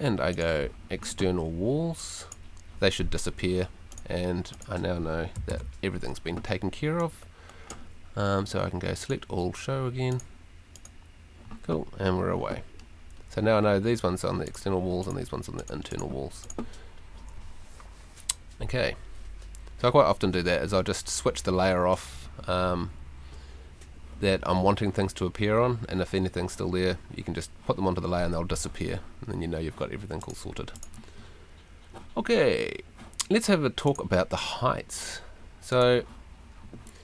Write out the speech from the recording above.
and I go external walls, they should disappear, and I now know that everything's been taken care of. So I can go select all, show again. Cool, and we're away. So now I know these ones are on the external walls and these ones on the internal walls. Okay, so I quite often do that, is I'll just switch the layer off that I'm wanting things to appear on, and if anything's still there, you can just put them onto the layer and they'll disappear, and then you know you've got everything all sorted. Okay, let's have a talk about the heights. So